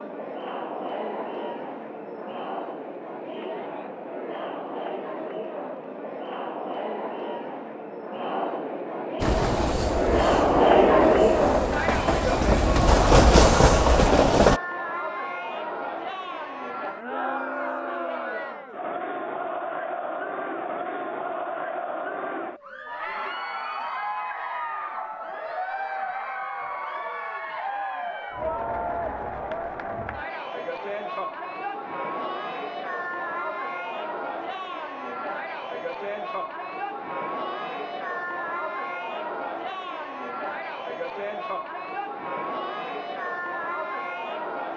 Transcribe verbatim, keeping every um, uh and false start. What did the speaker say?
Make attention.